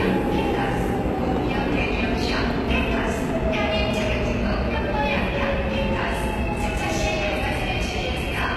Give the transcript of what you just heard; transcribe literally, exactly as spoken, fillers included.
(no speech)